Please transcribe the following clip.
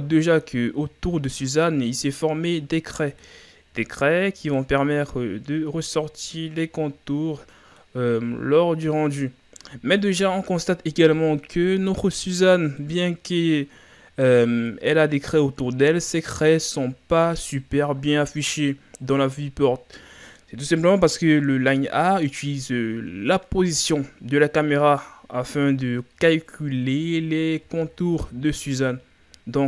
déjà que autour de Suzanne, il s'est formé des craies. Des craies qui vont permettre de ressortir les contours lors du rendu. Mais déjà, on constate également que notre Suzanne, bien qu'elle a des craies autour d'elle, ces craies sont pas super bien affichées dans la viewport. C'est tout simplement parce que le Line A utilise la position de la caméra afin de calculer les contours de Suzanne. Donc,